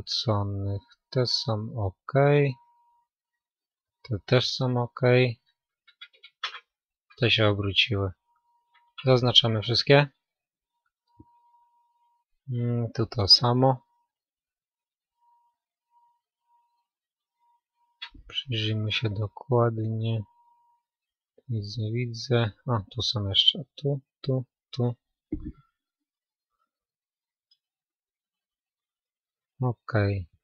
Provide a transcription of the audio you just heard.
Te są ok. Te też są ok. Te się obróciły. Zaznaczamy wszystkie. Tu to samo. Przyjrzyjmy się dokładnie. Nic nie widzę. A, tu są jeszcze. Tu. Ok.